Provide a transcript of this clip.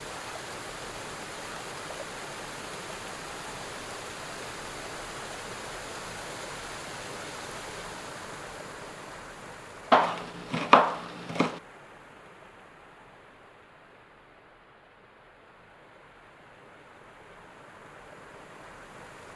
(no speech)